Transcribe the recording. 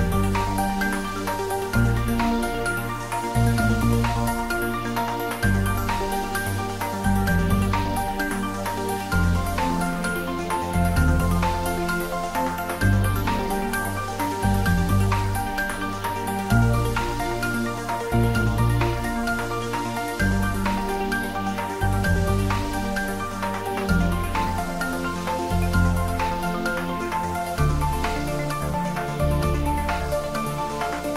(no speech)